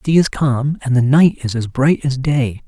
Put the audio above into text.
Sea is calm, and the night is as bright as day.